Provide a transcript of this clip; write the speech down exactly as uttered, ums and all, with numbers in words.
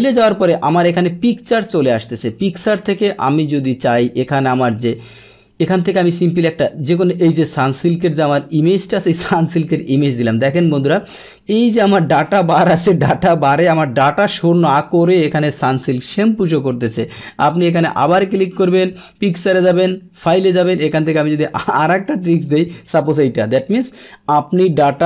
চলে যাওয়ার পরে আমার এখানে পিকচার চলে আসতেছে। পিকচার থেকে আমি যদি চাই এখানে আমার যে এখান থেকে আমি সিম্পলি একটা যে কোনো এই যে সানসিল্কের যে আমার ইমেজটা আছে, এই সানসিল্কের ইমেজ দিলাম। দেখেন বন্ধুরা, এই যে আমার ডাটা বার আছে, ডাটা বারে আমার ডাটা শো না করে এখানে সানসিল্ক শ্যাম্পু শো করতেছে। আপনি এখানে আবার ক্লিক করবেন, পিকচারে যাবেন, ফাইলে যাবেন, এখান থেকে আমি যদি আর একটা ট্রিক্স দিই, সাপোজ এইটা, দ্যাট মিনস আপনি ডাটা